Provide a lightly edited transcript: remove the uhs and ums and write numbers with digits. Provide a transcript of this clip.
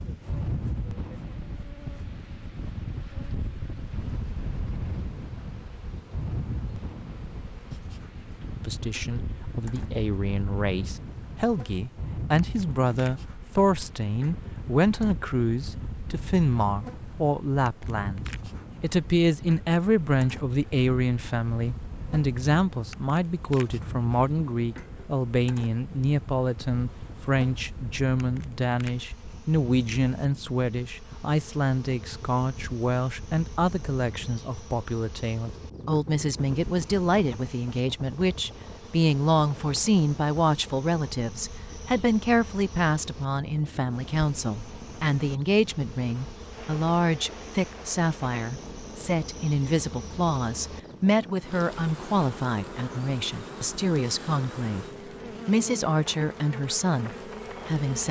Superstition of the Aryan race. Helgi and his brother Thorstein went on a cruise to Finnmark or Lapland. It appears in every branch of the Aryan family, and examples might be quoted from modern Greek, Albanian, Neapolitan, French, German, Danish, Norwegian and Swedish, Icelandic, Scotch, Welsh, and other collections of popular tales. Old Mrs. Mingott was delighted with the engagement which, being long foreseen by watchful relatives, had been carefully passed upon in family council, and the engagement ring, a large, thick sapphire, set in invisible claws, met with her unqualified admiration. Mysterious conclave. Mrs. Archer and her son, having